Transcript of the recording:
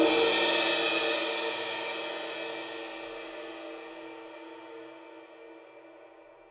(no speech)